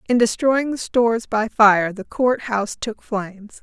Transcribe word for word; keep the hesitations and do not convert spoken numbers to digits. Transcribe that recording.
In destroying the stores by fire, the courthouse took flames.